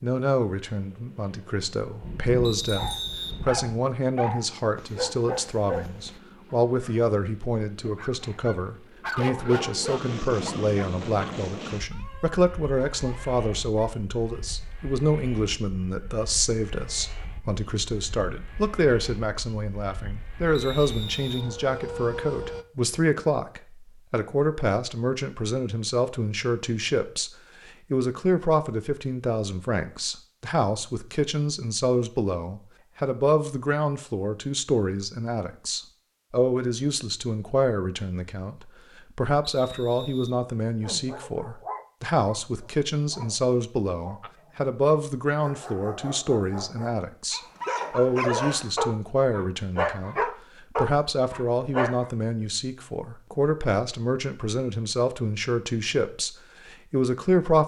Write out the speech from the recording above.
"No, no," returned Monte Cristo, pale as death, pressing one hand on his heart to still its throbbings, while with the other he pointed to a crystal cover, beneath which a silken purse lay on a black velvet cushion. "Recollect what our excellent father so often told us. It was no Englishman that thus saved us." Monte Cristo started. "Look there," said Maximilian, laughing. "There is her husband changing his jacket for a coat." It was 3 o'clock. At 1:15, a merchant presented himself to insure 2 ships. It was a clear profit of 15,000 francs. The house, with kitchens and cellars below, had above the ground floor 2 stories and attics. "Oh, it is useless to inquire," returned the Count. "Perhaps, after all, he was not the man you seek for." The house, with kitchens and cellars below, had above the ground floor 2 stories and attics. "Oh, it is useless to inquire," returned the Count. "Perhaps, after all, he was not the man you seek for." 1:15, a merchant presented himself to insure 2 ships. It was a clear profit